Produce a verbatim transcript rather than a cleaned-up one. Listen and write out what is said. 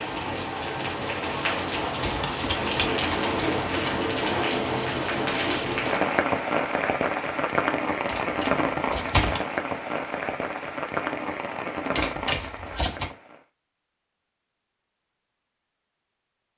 (no speech)